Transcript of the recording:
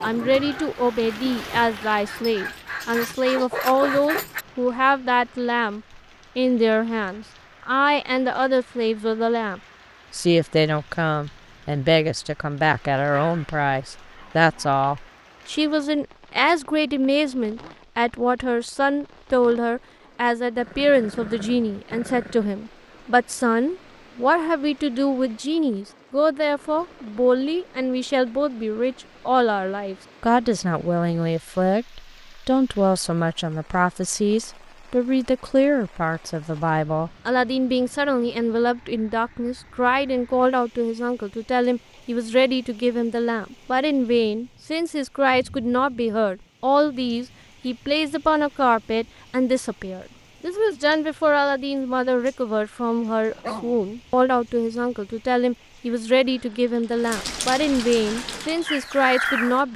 I'm ready to obey thee as thy slave, and the slave of all those who have that lamp in their hands. I and the other slaves of the lamp. See if they don't come and beg us to come back at our own price. That's all." She was in as great amazement at what her son told her as at the appearance of the genie, and said to him, "But son, what have we to do with genies? Go therefore boldly, and we shall both be rich all our lives." God does not willingly afflict. Don't dwell so much on the prophecies, but read the clearer parts of the Bible. Aladdin, being suddenly enveloped in darkness, cried and called out to his uncle to tell him he was ready to give him the lamp. But in vain, since his cries could not be heard. All these he placed upon a carpet and disappeared. This was done before Aladdin's mother recovered from her swoon, called out to his uncle to tell him he was ready to give him the lamp. But in vain, since his cries could not be